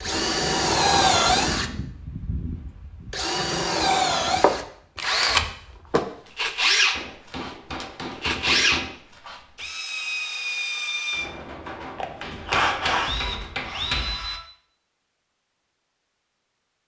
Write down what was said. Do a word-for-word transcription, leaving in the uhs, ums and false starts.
(no speech)